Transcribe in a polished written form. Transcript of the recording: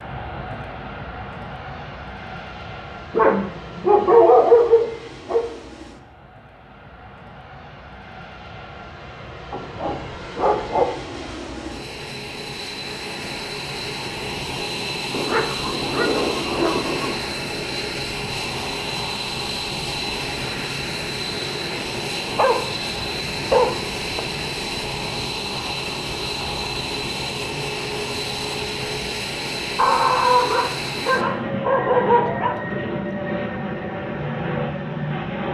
(no speech)